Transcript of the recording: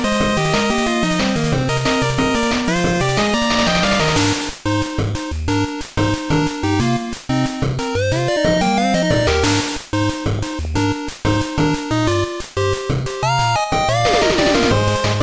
(no speech)